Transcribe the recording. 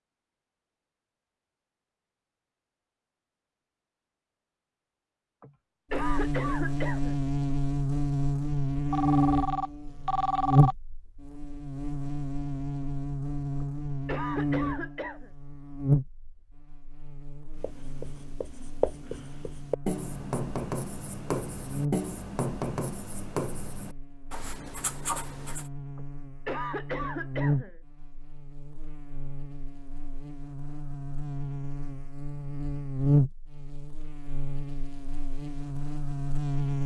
(no speech)